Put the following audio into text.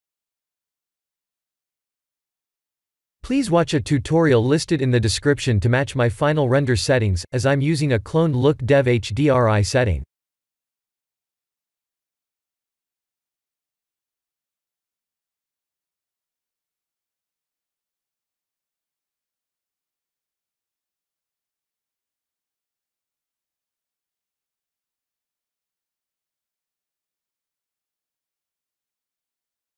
Please watch a tutorial listed in the description to match my final render settings, as I'm using a cloned Look Dev HDRI setting.